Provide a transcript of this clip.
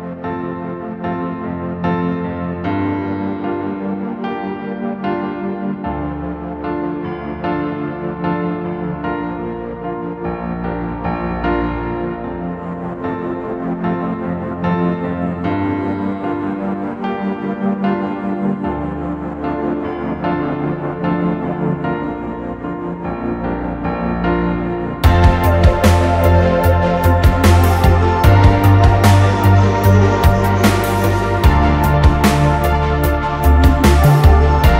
(no speech)